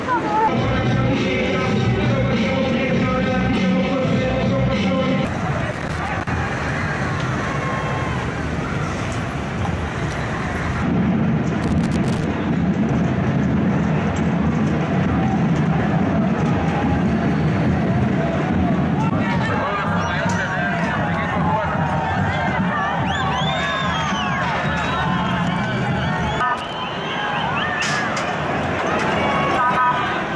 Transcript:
(no speech)